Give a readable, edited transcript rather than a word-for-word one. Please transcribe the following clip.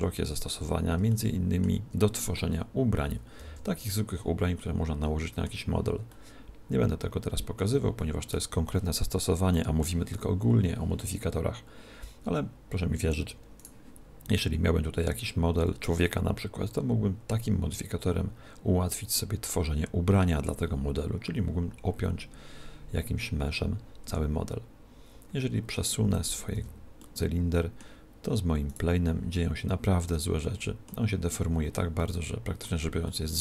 szerokie zastosowania, między innymi do tworzenia ubrań, takich zwykłych ubrań, które można nałożyć na jakiś model. Nie będę tego teraz pokazywał, ponieważ to jest konkretne zastosowanie, a mówimy tylko ogólnie o modyfikatorach, ale proszę mi wierzyć, jeżeli miałbym tutaj jakiś model człowieka na przykład, to mógłbym takim modyfikatorem ułatwić sobie tworzenie ubrania dla tego modelu, czyli mógłbym opiąć jakimś meszem cały model. Jeżeli przesunę swój cylinder, to z moim plane'em dzieją się naprawdę złe rzeczy. On się deformuje tak bardzo, że praktycznie rzecz biorąc jest